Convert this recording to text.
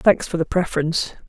Thanks for the preference.